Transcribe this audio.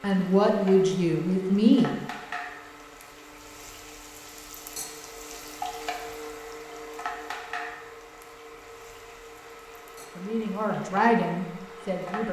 And what would you with me? The meaning or dragon, said Hubert.